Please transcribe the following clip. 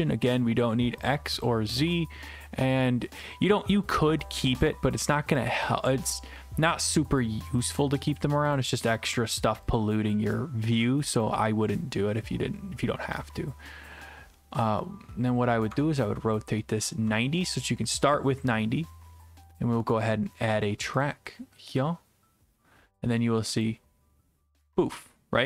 Again, we don't need X or Z, and you could keep it, but it's not gonna help. It's not super useful to keep them around. It's just extra stuff polluting your view, so I wouldn't do it if you don't have to. Then what I would do is I would rotate this 90 so that you can start with 90, and we'll go ahead and add a track here, and then you will see poof.